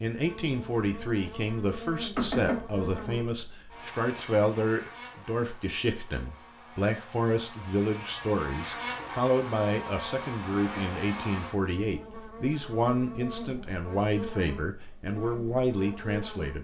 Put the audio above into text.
In 1843 came the first set of the famous Schwarzwälder Dorfgeschichten, Black Forest Village Stories, followed by a second group in 1848. These won instant and wide favor and were widely translated.